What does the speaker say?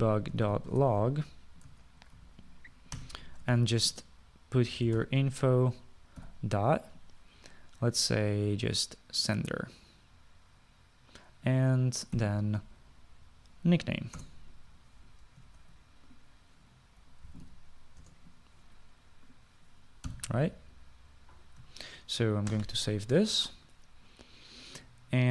bug.log and just put here info dot, let's say just sender, and then nickname. Right? So I'm going to save this.